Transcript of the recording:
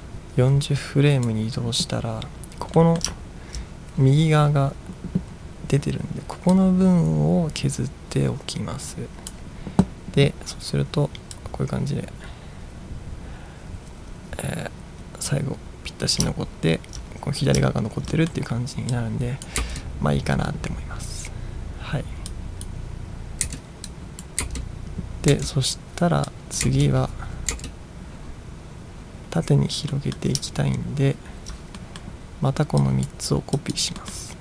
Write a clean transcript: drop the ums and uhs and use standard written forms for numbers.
40フレームに移動したら、ここの右側が出てるんで、ここの分を削っておきます。で、そうするとこういう感じで、最後ぴったし残って、この左側が残ってるっていう感じになるんで、まあいいかなって思います。はい。で、そしたら次は縦に広げていきたいんで、またこの3つをコピーします。